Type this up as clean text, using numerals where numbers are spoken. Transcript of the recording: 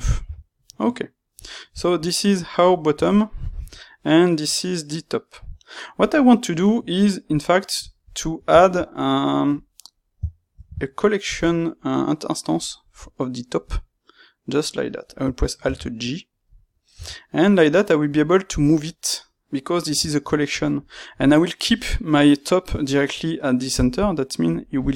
Okay, so this is how bottom, and this is the top. What I want to do is, in fact, to add a collection instance of the top, just like that. I will press Alt-G, and like that I will be able to move it, because this is a collection, and I will keep my top directly at the center. That means it will